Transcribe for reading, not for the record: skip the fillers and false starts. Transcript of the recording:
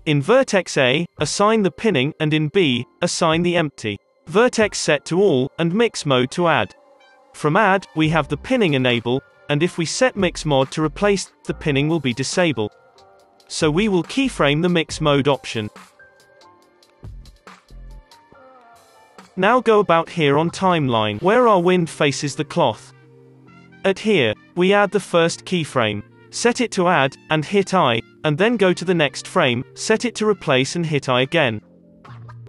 In vertex A, assign the pinning, and in B, assign the empty. Vertex set to all, and mix mode to add. From add, we have the pinning enable, and if we set mix mod to replace, the pinning will be disable. So we will keyframe the mix mode option. Now go about here on timeline, where our wind faces the cloth. At here, we add the first keyframe. Set it to add, and hit I, and then go to the next frame, set it to replace and hit I again.